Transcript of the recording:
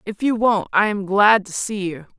If you won't, I am glad to see you.